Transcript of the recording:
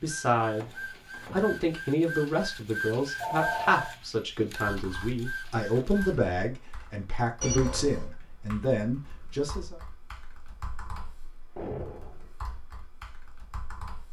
Besides, I don't think any of the rest of the girls have half such good times as we. I opened the bag and packed the boots in, and then, just as I...